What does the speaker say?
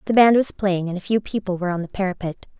The band was playing and a few people were on the parapet.